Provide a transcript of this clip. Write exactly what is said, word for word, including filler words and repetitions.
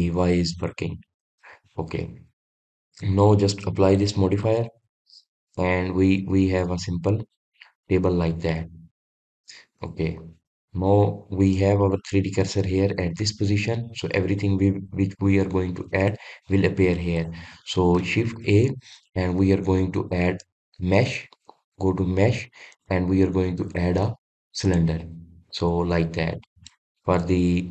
Y is working. Okay. Now just apply this modifier and we we have a simple table like that. Okay. Now we have our three D cursor here at this position. So everything we which we are going to add will appear here. So shift A and we are going to add mesh. Go to mesh and we are going to add a cylinder. So like that. For the